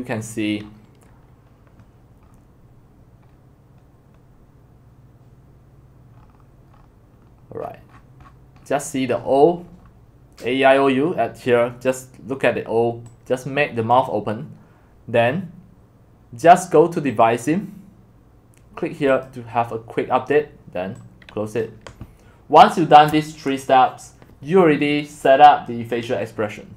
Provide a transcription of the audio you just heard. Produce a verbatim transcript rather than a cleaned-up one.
you can see all right, just see the O, A E I O U at here. Just look at the O, just make the mouth open, then just go to device sim, click here to have a quick update, then close it. Once you've done these three steps, you already set up the facial expression.